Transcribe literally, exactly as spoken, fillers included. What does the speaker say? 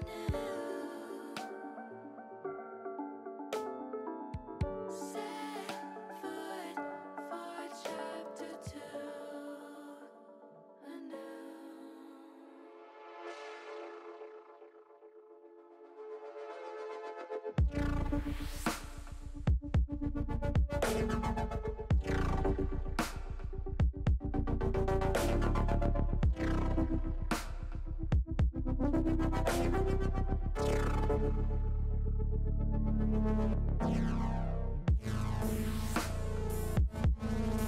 (no speech)